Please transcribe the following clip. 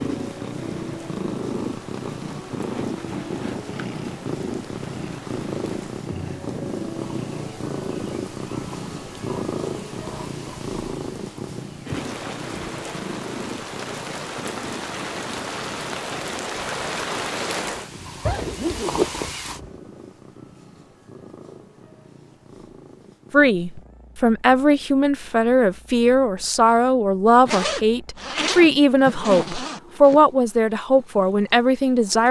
Free from every human fetter of fear or sorrow or love or hate, free even of hope. For what was there to hope for when everything desirable